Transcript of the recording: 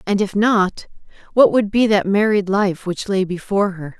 And if not, what would be that married life which lay before her?